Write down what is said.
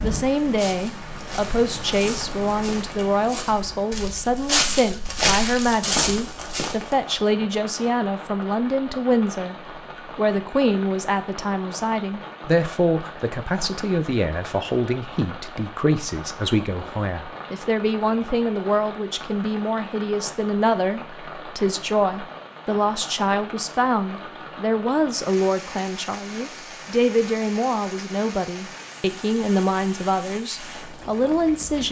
The same day, a post-chaise belonging to the royal household was suddenly sent by Her Majesty to fetch Lady Josiana from London to Windsor, where the Queen was at the time residing. Therefore, the capacity of the air for holding heat decreases as we go higher. If there be one thing in the world which can be more hideous than another, 'tis joy. The lost child was found. There was a Lord Clancharlie. David Dirry Moir was nobody, making, in the minds of others, a little incision